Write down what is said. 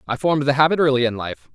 I formed the habit early in life.